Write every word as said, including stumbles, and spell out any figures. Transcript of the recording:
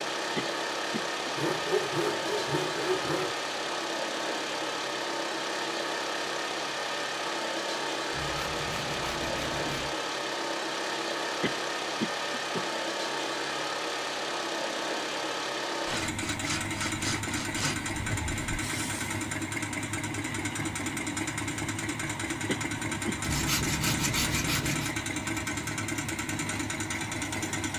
(no speech)